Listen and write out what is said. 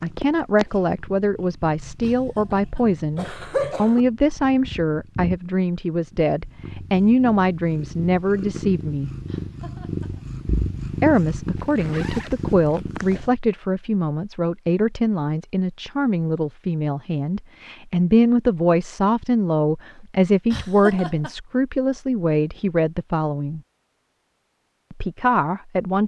I cannot recollect whether it was by steel or by poison, only of this I am sure, I have dreamed he was dead, and you know my dreams never deceive me." Aramis accordingly took the quill, reflected for a few moments, wrote 8 or 10 lines in a charming little female hand, and then with a voice soft and low, as if each word had been scrupulously weighed, he read the following: "Picard at one